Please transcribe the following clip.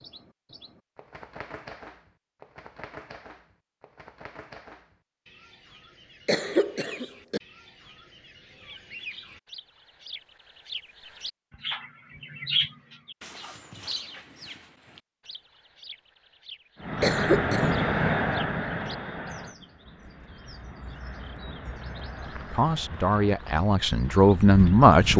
Cost Darya Alexandrovna much